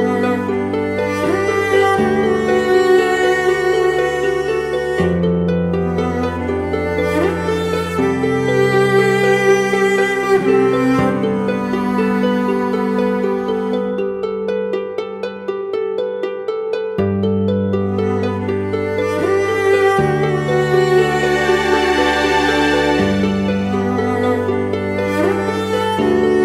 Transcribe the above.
(no speech)